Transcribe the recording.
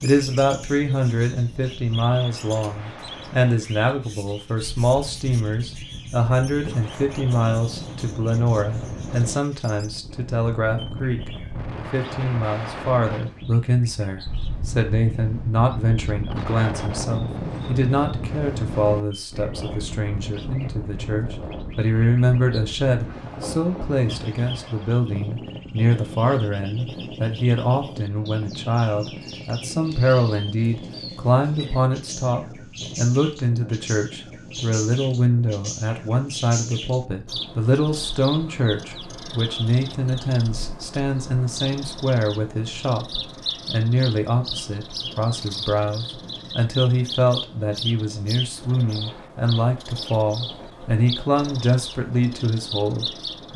It is about 350 miles long and is navigable for small steamers 150 miles to Glenora and sometimes to Telegraph Creek, 15 miles farther. "Look in, sir," said Nathan, not venturing a glance himself. He did not care to follow the steps of the stranger into the church, but he remembered a shed so placed against the building near the farther end that he had often, when a child, at some peril indeed, climbed upon its top and looked into the church through a little window at one side of the pulpit. The little stone church which Nathan attends stands in the same square with his shop, and nearly opposite crossed his brows, until he felt that he was near swooning and like to fall, and he clung desperately to his hold.